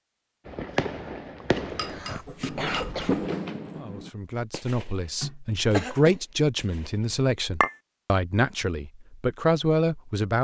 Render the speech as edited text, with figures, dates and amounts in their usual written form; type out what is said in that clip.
I was from Gladstonopolis and showed great judgment in the selection. Died naturally, but Crasweller was about